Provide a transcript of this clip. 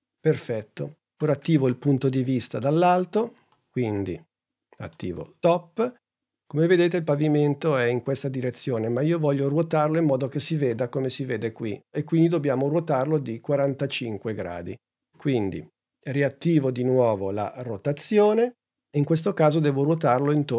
Perfetto. Ora attivo il punto di vista dall'alto, quindi attivo top. Come vedete il pavimento è in questa direzione, ma io voglio ruotarlo in modo che si veda come si vede qui e quindi dobbiamo ruotarlo di 45 gradi. Quindi riattivo di nuovo la rotazione e in questo caso devo ruotarlo intorno